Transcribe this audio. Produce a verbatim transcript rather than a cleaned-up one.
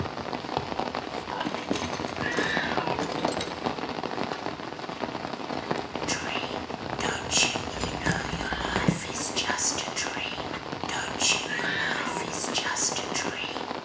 (no speech)